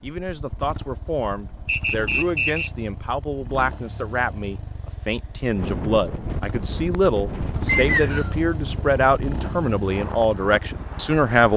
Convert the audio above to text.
Even as the thoughts were formed, there grew against the impalpable blackness that wrapped me a faint tinge of blood. I could see little, save that it appeared to spread out interminably in all directions. Sooner have